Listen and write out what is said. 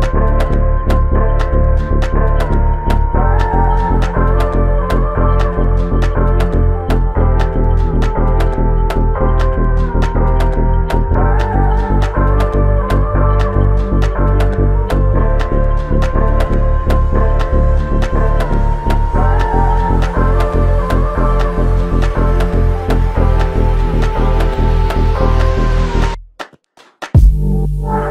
(no speech)